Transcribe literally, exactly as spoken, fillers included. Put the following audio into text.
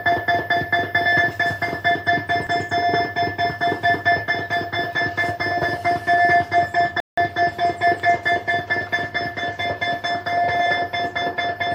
(no speech)